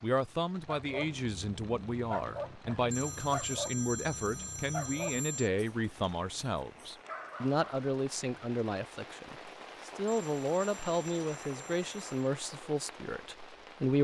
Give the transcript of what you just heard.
We are thumbed by the ages into what we are, and by no conscious inward effort can we in a day re-thumb ourselves. I did not utterly sink under my affliction. Still the Lord upheld me with his gracious and merciful spirit, and we